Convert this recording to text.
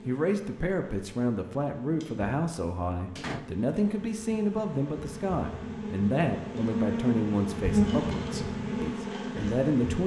He raised the parapets round the flat roof of the house so high that nothing could be seen above them but the sky, and that only by turning one's face upwards, and that in the